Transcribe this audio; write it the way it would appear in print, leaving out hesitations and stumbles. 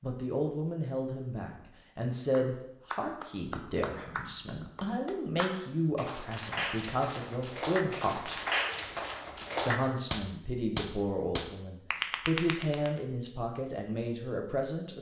But the old woman held him back, and said, "Hark ye, dear huntsman, I'll make you a present because of your good heart." The huntsman pitied the poor old woman, put his hand in his pocket, and made her a present